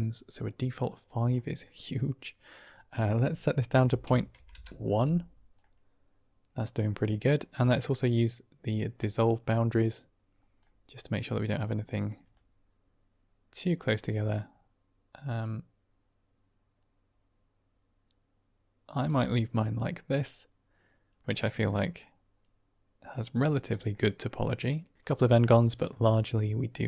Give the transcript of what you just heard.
So a default 5 is huge. Let's set this down to 0.1. That's doing pretty good. And let's also use the dissolve boundaries just to make sure that we don't have anything too close together. I might leave mine like this, which I feel like has relatively good topology. A couple of n-gons, but largely we do